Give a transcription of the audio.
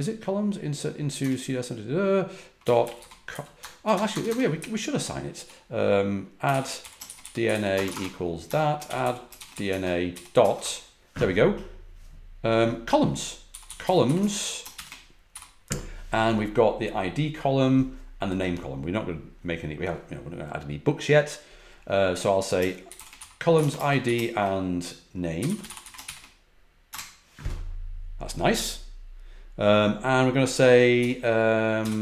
Is it columns? Insert into CSS dot. Oh, actually, yeah, we should assign it. Add DNA equals that. Add DNA dot. There we go. Columns. And we've got the ID column and the name column. We're not going to make any. We're not going to add any books yet. So I'll say columns ID and name. That's nice. And we're going to say